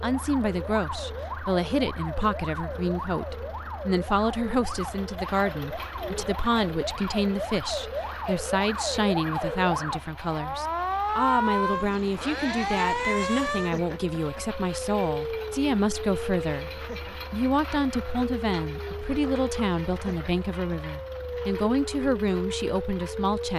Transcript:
unseen by the Grosch, Bella hid it in a pocket of her green coat, and then followed her hostess into the garden, and to the pond which contained the fish, their sides shining with 1,000 different colors. "Ah, my little brownie, if you can do that, there is nothing I won't give you except my soul. See, I must go further." And he walked on to Pont-Aven, a pretty little town built on the bank of a river. And going to her room, she opened a small chest